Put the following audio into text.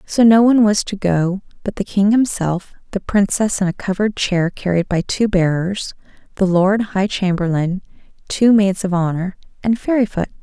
So no one was to go but the king himself, the princess in a covered chair carried by 2 bearers, the Lord High Chamberlain, 2 maids of honor, and Fairyfoot.